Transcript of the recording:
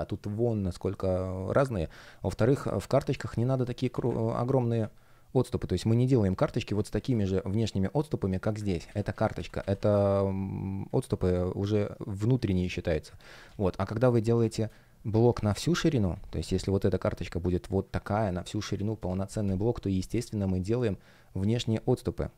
А тут вон насколько разные. Во-вторых, в карточках не надо такие огромные отступы. То есть мы не делаем карточки вот с такими же внешними отступами, как здесь. Это карточка. Это отступы уже внутренние считаются. Вот. А когда вы делаете блок на всю ширину, то есть если вот эта карточка будет вот такая на всю ширину, полноценный блок, то, естественно, мы делаем внешние отступы.